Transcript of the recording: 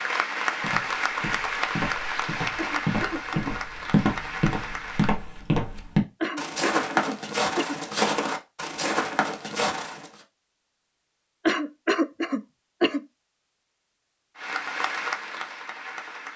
(no speech)